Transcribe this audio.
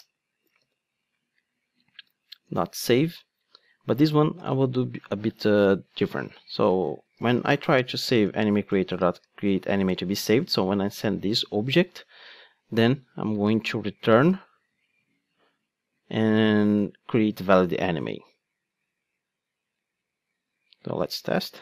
not save. But this one I will do a bit different. So when I try to save anime create anime to be saved, so when I send this object, then I'm going to return and create valid anime. So let's test.